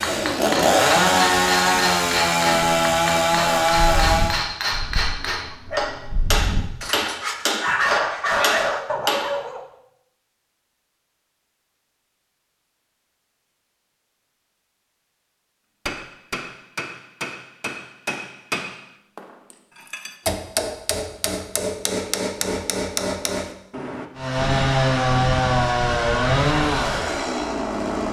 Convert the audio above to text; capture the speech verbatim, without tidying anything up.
(no speech)